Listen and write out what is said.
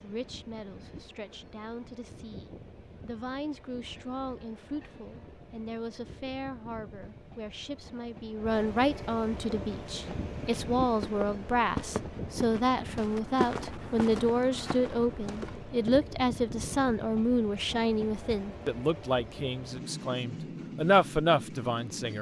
Rich meadows stretched down to the sea. The vines grew strong and fruitful, and there was a fair harbor where ships might be run right on to the beach. Its walls were of brass, so that from without, when the doors stood open, it looked as if the sun or moon were shining within. It looked like kings exclaimed, "Enough, enough, divine singer.